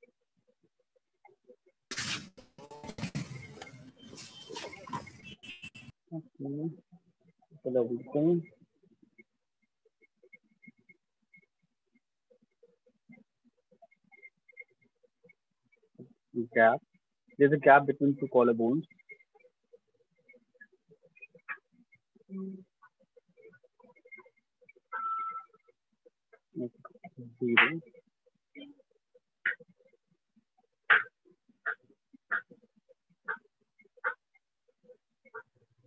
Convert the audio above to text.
Kalau bukan gap. There's a gap between two collarbones. Zero.